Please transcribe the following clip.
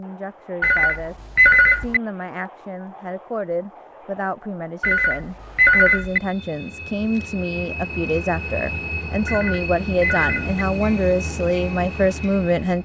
conjunctivitis, seeing that my action had accorded, without premeditation, with his intentions, came to me a few days after, and told me what he had done, and how wondrously my first movement had